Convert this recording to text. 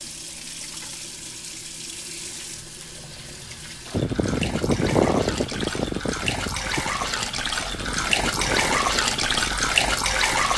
(no speech)